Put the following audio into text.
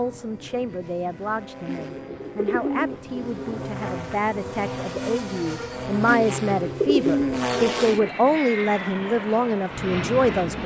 wholesome chamber they had lodged him in, and how apt he would be to have a bad attack of ague and miasmatic fever, if they would only let him live long enough to enjoy those